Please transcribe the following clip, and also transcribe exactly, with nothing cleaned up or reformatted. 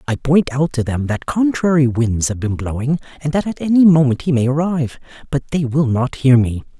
I point out to them that contrary winds have been blowing and that at any moment he may arrive, but they will not hear me.